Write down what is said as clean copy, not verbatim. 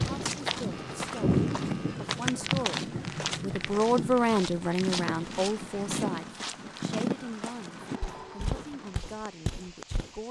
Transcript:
house was built of stone, of one story, with a broad veranda running around all four sides, shaded in vines, and looking on a garden in which